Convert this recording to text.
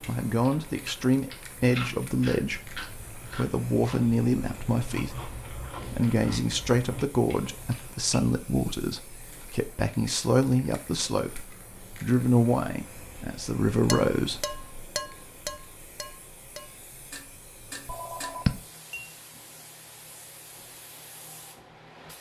I had gone to the extreme edge of the ledge, where the water nearly lapped my feet, and gazing straight up the gorge at the sunlit waters, kept backing slowly up the slope, driven away as the river rose.